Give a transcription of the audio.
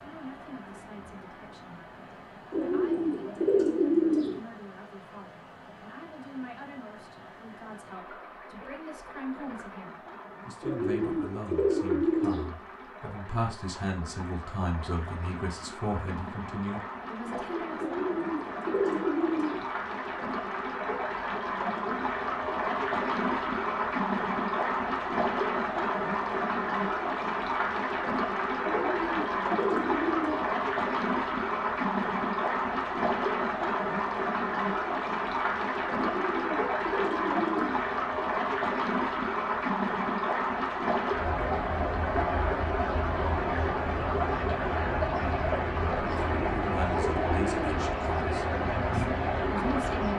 Nothing of the sights in the depiction. I believe that the murderer of your father, and I will do my uttermost, with God's help, to bring this crime home to him. Mr. Invader alone seemed calm. Having passed his hand several times over the negress's forehead, he continued.